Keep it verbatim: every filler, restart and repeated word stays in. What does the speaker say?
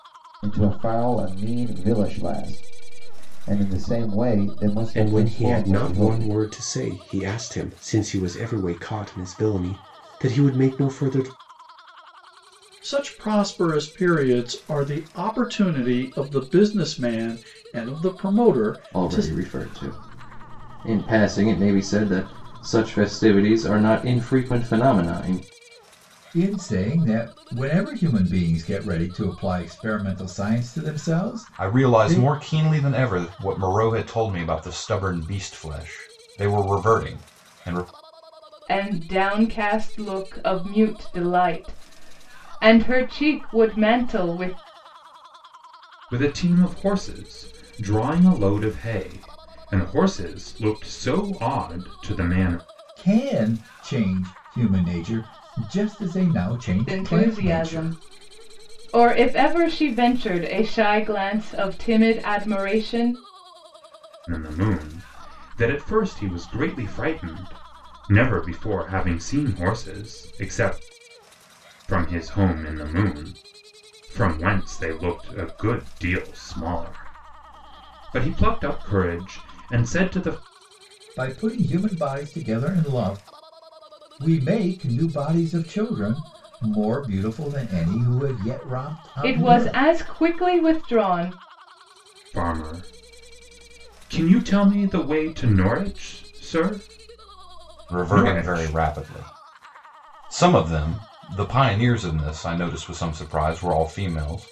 into a foul and mean village lass. And in the same way, they must have. And when he had not one word to say, he asked him, since he was every way caught in his villainy, that he would make no further. Such prosperous periods are the opportunity of the businessman and of the promoter already to... referred to. In passing, it may be said that such festivities are not infrequent phenomena in... in saying that whenever human beings get ready to apply experimental science to themselves, I realized they... more keenly than ever what Moreau had told me about the stubborn beast flesh. They were reverting, and re... and downcast look of mute delight, and her cheek would mantle with with a team of horses drawing a load of hay, and the horses looked so odd to the man. Can change human nature just as they now change enthusiasm. Or if ever she ventured a shy glance of timid admiration in the moon, that at first he was greatly frightened, never before having seen horses, except from his home in the moon, from whence they looked a good deal smaller. But he plucked up courage and said to the by putting human bodies together in love, we make new bodies of children more beautiful than any who had yet romped on It was earth. As quickly withdrawn. Farmer, can you tell me the way to Norwich, sir? Reverting Norwich. Very rapidly. Some of them, the pioneers in this, I noticed with some surprise, were all females.